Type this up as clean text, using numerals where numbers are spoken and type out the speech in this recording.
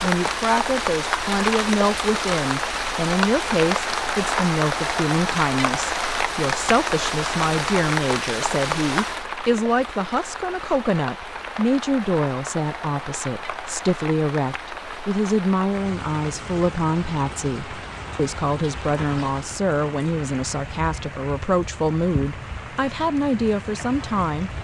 When you crack it, there's plenty of milk within, and in your case, it's the milk of human kindness. Your selfishness, my dear Major, said he, is like the husk on a coconut. Major Doyle sat opposite, stiffly erect, with his admiring eyes full upon Patsy. He always called his brother-in-law Sir when he was in a sarcastic or reproachful mood. I've had an idea for some time